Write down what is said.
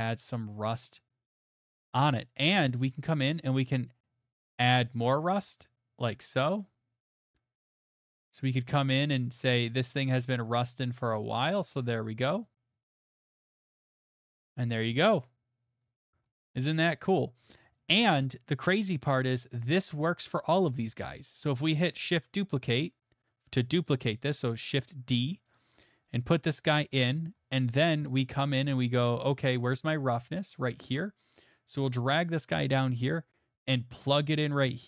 add some rust on it. And we can come in and we can add more rust like so. So we could come in and say this thing has been rusting for a while. So there we go. And there you go. Isn't that cool? And the crazy part is this works for all of these guys. So if we hit Shift Duplicate to duplicate this, so Shift D, and put this guy in, and then we come in and we go, okay, where's my roughness? Right here. So we'll drag this guy down here and plug it in right